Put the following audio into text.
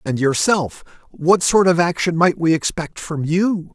And yourself, what sort of action might we expect from you?